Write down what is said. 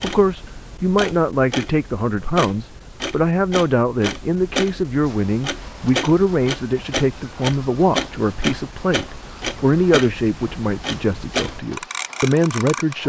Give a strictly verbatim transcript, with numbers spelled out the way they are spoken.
Of course, you might not like to take the hundred pounds, but I have no doubt that in the case of your winning, we could arrange that it should take the form of a watch or a piece of plate, or any other shape which might suggest itself to you. The man's record shows